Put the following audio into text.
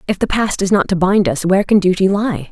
If the past is not to bind us, where can duty lie?